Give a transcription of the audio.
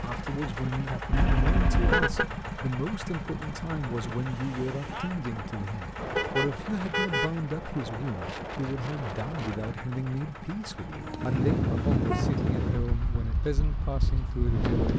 Afterwards, when you had no one to answer, the most important time was when you were attending to him. For if you had not bound up his wound, he would have died without having made peace with you. Madeleine Pahom was sitting at home when a peasant passing through the village